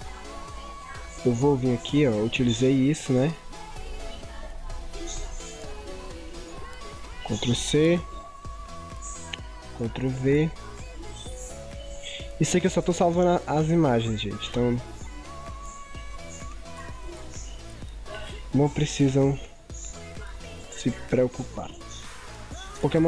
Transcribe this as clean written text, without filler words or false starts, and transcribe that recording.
Eu vou vir aqui, ó, utilizei isso, né? Ctrl C, Ctrl V. Isso aqui eu só tô salvando as imagens, gente, então não precisam se preocupar. Pokémon